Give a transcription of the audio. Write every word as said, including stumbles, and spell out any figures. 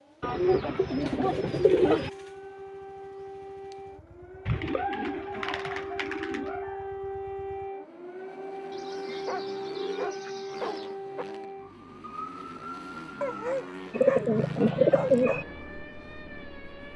(no speech)